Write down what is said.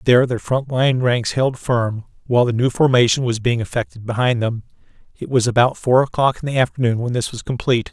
There, their front-line ranks held firm, while the new formation was being effected behind them. It was about 4 o'clock in the afternoon when this was complete.